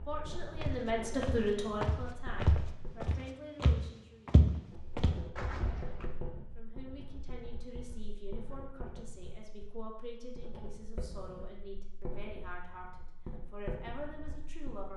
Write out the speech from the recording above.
Fortunately, in the midst of the rhetorical attack, our friendly relations remained, from whom we continued to receive uniform courtesy as we cooperated in cases of sorrow and need. Very hard-hearted, for if ever there was a true lover